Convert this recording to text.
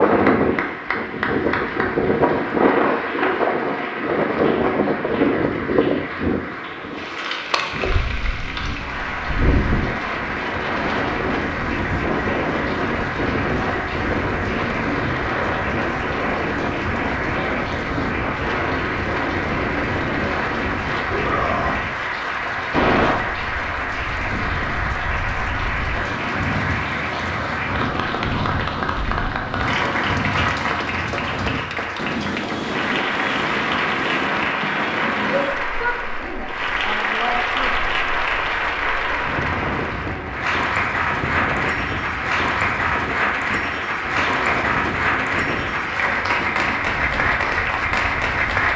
(no speech)